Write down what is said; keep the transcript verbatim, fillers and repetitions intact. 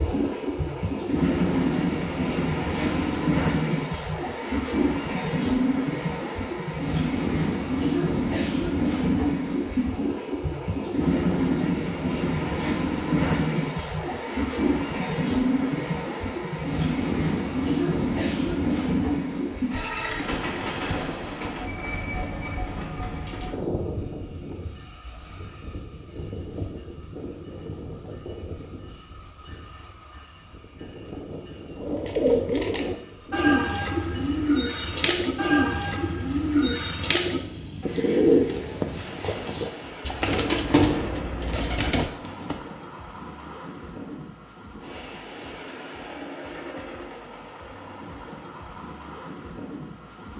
(no speech)